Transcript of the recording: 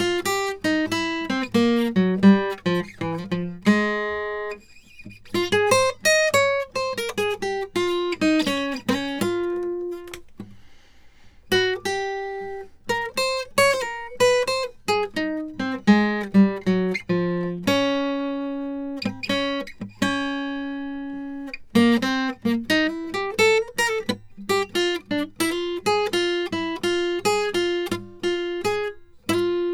(no speech)